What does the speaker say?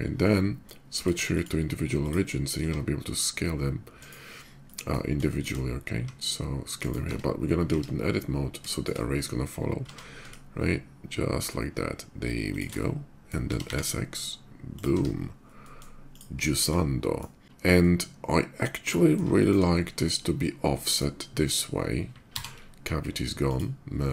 and then switch here to individual regions, and you're gonna be able to scale them individually. Okay, so scale them here, but we're gonna do it in edit mode, so the array is gonna follow, right? Just like that. There we go. And then SX, boom, Jusando. And I actually really like this to be offset this way. Cavity is gone.